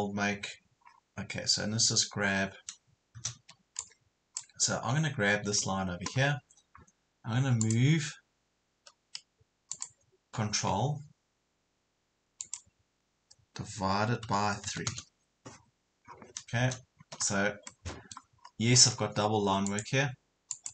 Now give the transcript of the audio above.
okay, so let's just grab, so I'm going to grab this line over here. I'm going to move control divided by 3. Okay, so yes, I've got double line work here.